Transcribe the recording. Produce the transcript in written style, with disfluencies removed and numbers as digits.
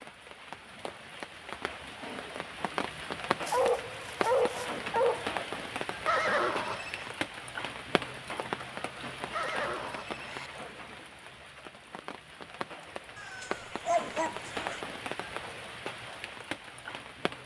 (no speech)